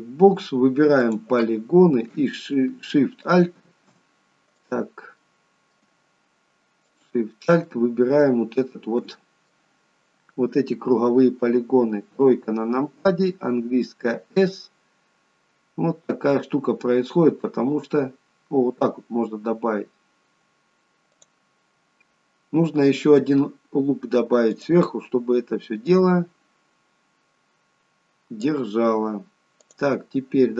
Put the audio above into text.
бокс, выбираем полигоны и Shift-Alt. Так, Shift-Alt, выбираем вот этот вот эти круговые полигоны. Тройка на нампаде, английская S. Вот такая штука происходит, потому что вот так вот можно добавить. Нужно еще один луп добавить сверху, чтобы это все дело держало. Так, теперь